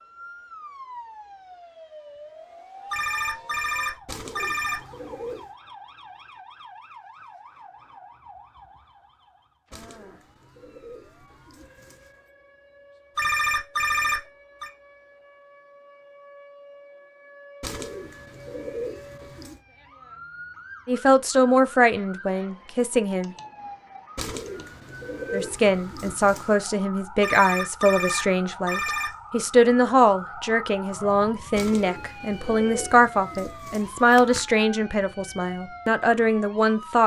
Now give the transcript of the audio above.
He felt still more frightened when, kissing him, their skin, and saw close to him his big eyes full of a strange light. He stood in the hall, jerking his long, thin neck and pulling the scarf off it, and smiled a strange and pitiful smile, not uttering the one thought